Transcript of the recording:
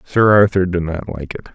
Sir Arthur did not like it.